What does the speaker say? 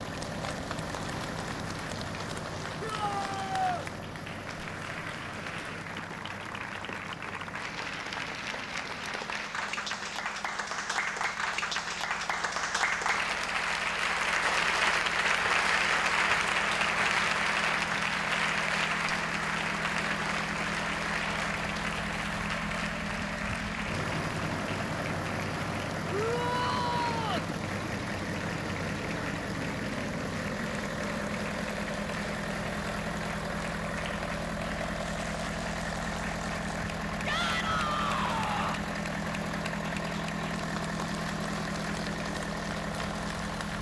(no speech)